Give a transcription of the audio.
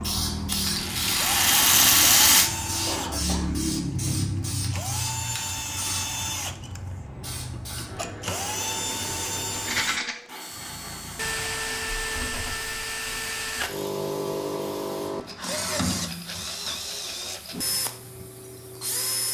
(no speech)